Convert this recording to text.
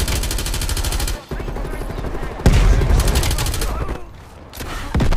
(no speech)